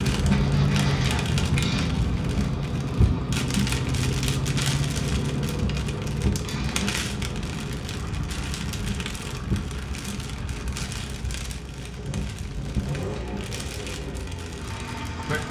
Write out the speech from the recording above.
(no speech)